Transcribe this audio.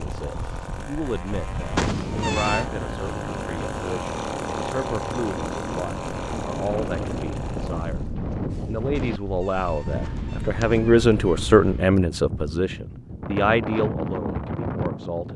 So, you will admit that having arrived at a certain degree of volition, the superfluities of life are all that can be desired. And the ladies will allow that, after having risen to a certain eminence of position, the ideal alone can be more exalted